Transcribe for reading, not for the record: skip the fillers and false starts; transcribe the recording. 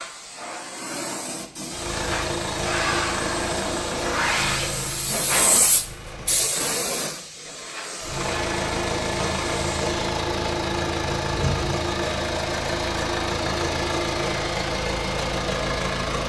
(no speech)